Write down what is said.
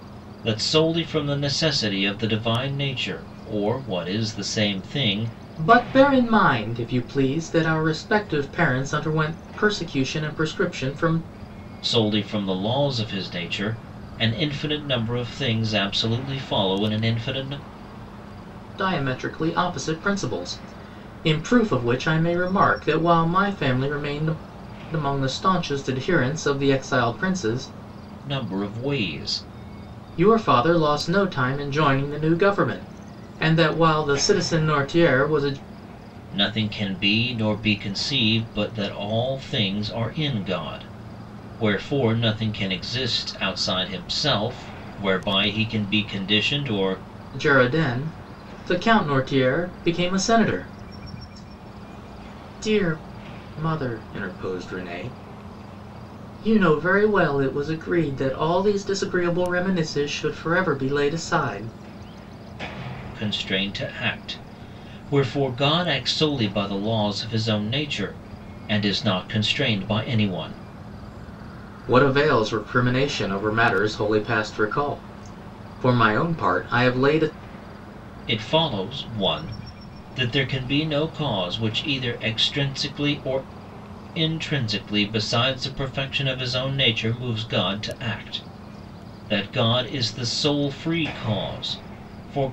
that solely from the necessity of the divine nature, or, what is the same thing... But bear in mind, if you please, that our respective parents underwent persecution and proscription from... solely from the laws of his nature. An infinite number of things absolutely follow in an infinite... diametrically opposite principles. In proof of which I may remark that while my family remained among the staunchest adherents of the exiled princes... number of ways... your father lost no time in joining the new government, and that while the citizen Noirtier was a... nothing can be nor be conceived but that all things are in God, wherefore nothing can exist outside himself, whereby he can be conditioned or... Girardin, the Count Noirtier became a senator. Dear mother, interposed Renee, you know very well it was agreed that all these disagreeable reminiscences should forever be laid aside. Constrained to act, wherefore God acts solely by the laws of his own nature, and is not constrained by anyone. What avails recrimination over matters wholly past recall? For my own part, I have laid a... It follows, 1, that there can be no cause which either extrinsically or intrinsically, besides the perfection of his own nature, moves God to act. That God is the sole free cause,